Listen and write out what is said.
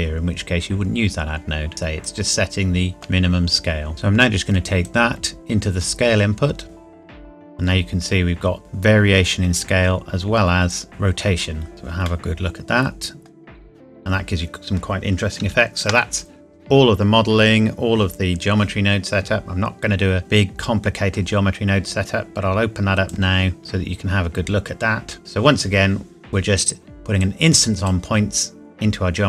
here, in which case you wouldn't use that add node. Say it's just setting the minimum scale. So I'm now just going to take that into the scale input. And now you can see we've got variation in scale as well as rotation. So we'll have a good look at that. And that gives you some quite interesting effects. So that's all of the modeling, all of the geometry node setup. I'm not going to do a big complicated geometry node setup, but I'll open that up now so that you can have a good look at that. So once again, we're just putting an instance on points into our geometry